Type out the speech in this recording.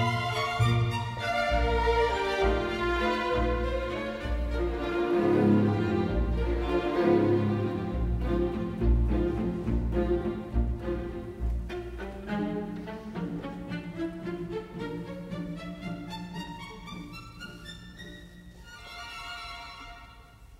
(no speech)